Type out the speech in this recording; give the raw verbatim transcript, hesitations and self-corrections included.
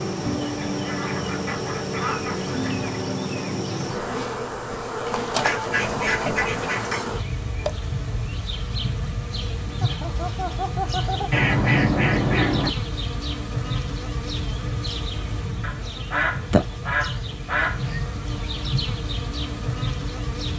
(no speech)